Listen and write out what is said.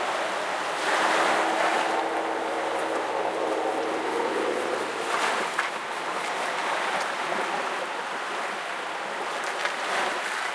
(no speech)